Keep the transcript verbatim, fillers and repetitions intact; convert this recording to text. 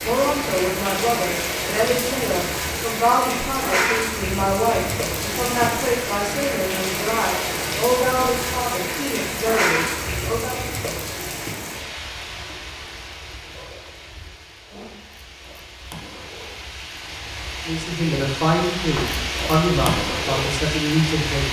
Toronto with my brother, Larry Taylor, from Valley Park, Kingston, my wife, and from that place by Taylor in the garage, old Valley's father, Peter, Jeremy, old Valley. This is a fine thing on the map, but it's such a